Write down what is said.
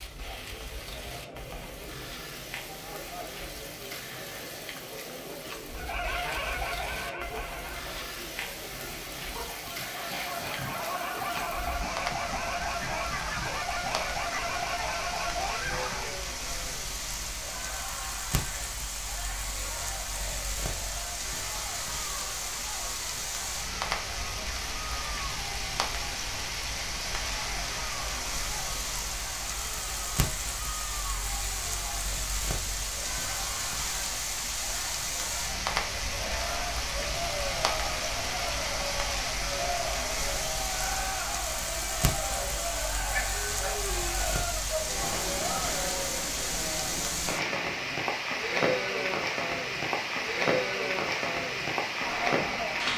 (no speech)